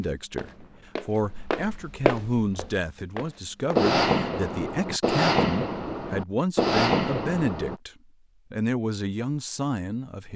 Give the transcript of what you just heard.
Poindexter. For after Calhoun's death, it was discovered that the ex-captain had once been a Benedict, and there was a young scion of his